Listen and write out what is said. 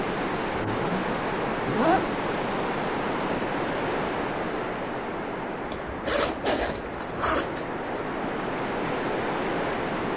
(no speech)